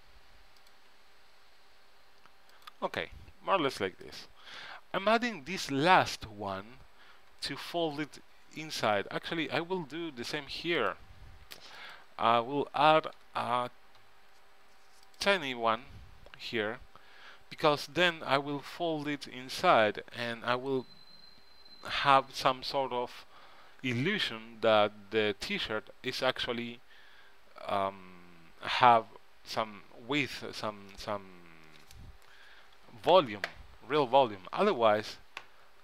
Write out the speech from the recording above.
Okay, more or less like this. I'm adding this last one to fold it inside. Actually, I will do the same here. I will add a tiny one here, because then I will fold it inside and I will have some sort of illusion that the t-shirt is actually have some width, some volume, real volume. Otherwise